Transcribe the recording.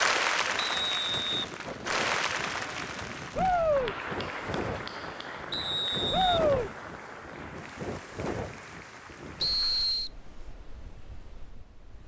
(no speech)